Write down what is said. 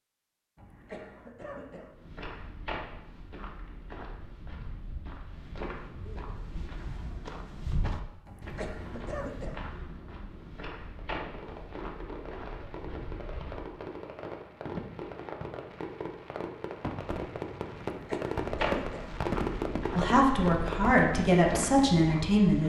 I'll have to work hard to get up to such an entertainment